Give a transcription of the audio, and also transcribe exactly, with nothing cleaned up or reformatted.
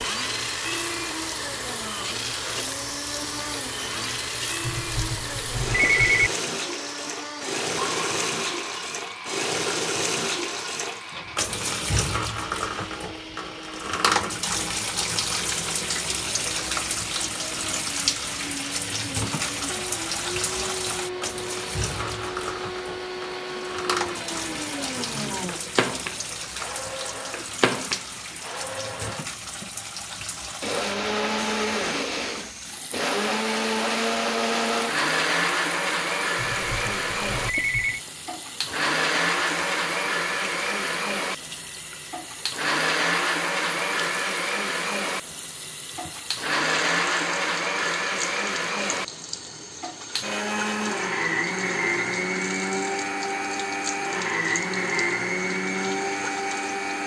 (no speech)